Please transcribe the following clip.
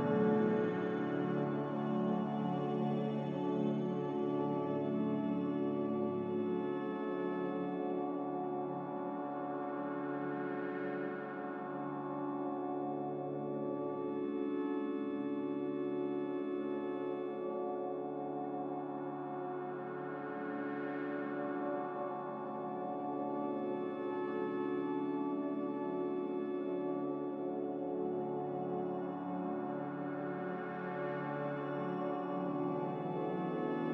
(no speech)